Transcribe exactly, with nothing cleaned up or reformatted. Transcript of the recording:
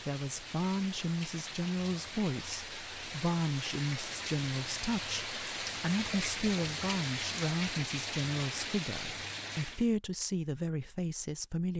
There was varnish in Missus General's voice, varnish in Missus General's touch, an atmosphere of varnish round Missus General's figure. I feared to see the very faces familiar